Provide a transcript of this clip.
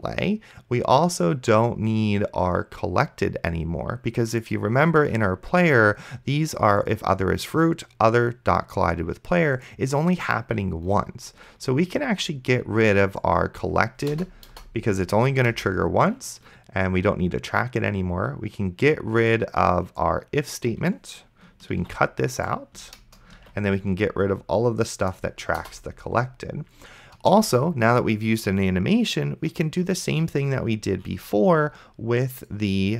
display. We also don't need our collected anymore, because if you remember in our player, these are if other is fruit, other.collided with player is only happening once. So we can actually get rid of our collected because it's only going to trigger once and we don't need to track it anymore. We can get rid of our if statement. So we can cut this out, and then we can get rid of all of the stuff that tracks the collected. Also, now that we've used an animation, we can do the same thing that we did before with the